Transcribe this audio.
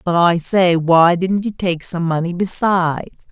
But I say, why didn't you take some money besides?